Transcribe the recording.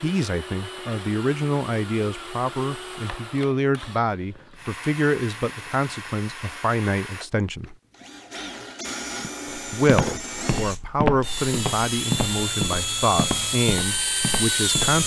These, I think, are the original ideas proper and peculiar to body, for figure is but the consequence of finite extension. Will, or a power of putting body into motion by thought, and which is consequent